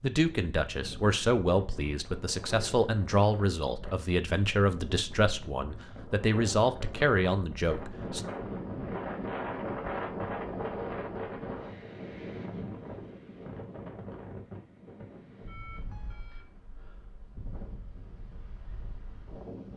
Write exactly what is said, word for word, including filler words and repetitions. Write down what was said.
The Duke and Duchess were so well pleased with the successful and droll result of the adventure of the Distressed One that they resolved to carry on the joke.